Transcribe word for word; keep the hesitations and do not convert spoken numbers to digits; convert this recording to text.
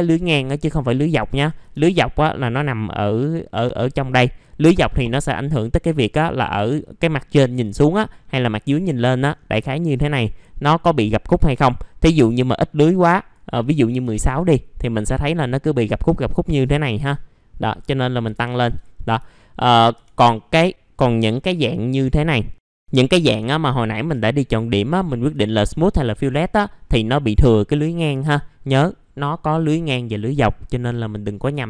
lưới ngang đó, chứ không phải lưới dọc nhá. Lưới dọc á, là nó nằm ở ở ở trong đây. Lưới dọc thì nó sẽ ảnh hưởng tới cái việc á, là ở cái mặt trên nhìn xuống á, hay là mặt dưới nhìn lên á, đại khái như thế này, nó có bị gập khúc hay không. Thí dụ như mà ít lưới quá, à, ví dụ như mười sáu đi, thì mình sẽ thấy là nó cứ bị gập khúc gập khúc như thế này ha. Đó, cho nên là mình tăng lên. Đó. À, còn cái còn những cái dạng như thế này, những cái dạng á, mà hồi nãy mình đã đi chọn điểm á, mình quyết định là smooth hay là fillet á, thì nó bị thừa cái lưới ngang ha. Nhớ nó có lưới ngang và lưới dọc, cho nên là mình đừng có nhầm